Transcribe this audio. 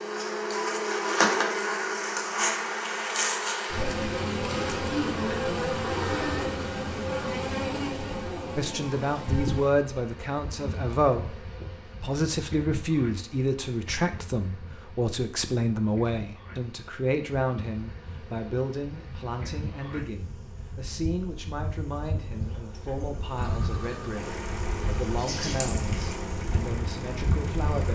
Questioned about these words by the Count of Avaux, positively refused either to retract them or to explain them away, and to create round him, by building, planting, and digging, a scene which might remind him of the formal piles of red brick, of the long canals, and of the symmetrical flower